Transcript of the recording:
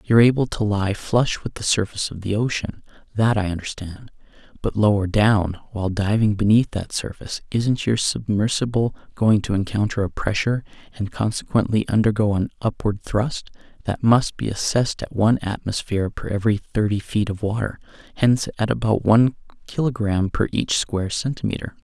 You're able to lie flush with the surface of the ocean, that I understand. But lower down, while diving beneath that surface, isn't your submersible going to encounter a pressure and consequently undergo an upward thrust that must be assessed at 1 atmosphere per every 30 feet of water, hence at about 1 kilogram per each square centimeter?